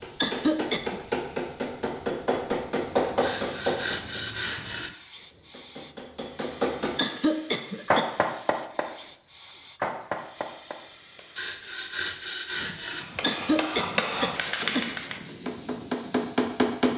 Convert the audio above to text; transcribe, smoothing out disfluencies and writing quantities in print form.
(no speech)